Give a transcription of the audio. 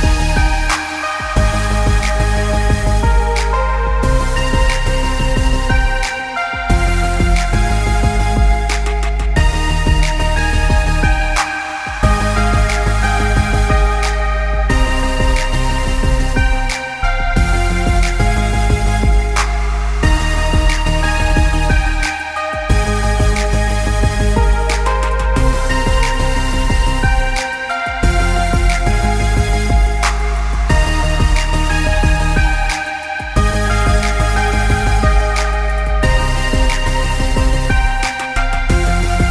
(no speech)